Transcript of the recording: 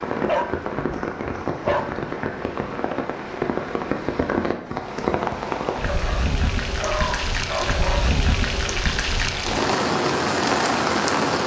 (no speech)